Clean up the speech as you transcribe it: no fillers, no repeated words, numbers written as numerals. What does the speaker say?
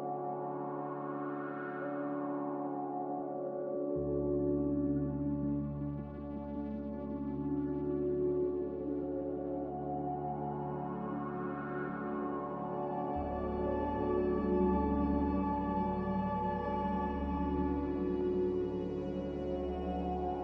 (no speech)